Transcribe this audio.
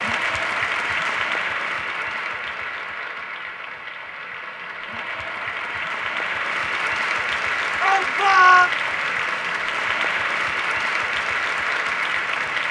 (no speech)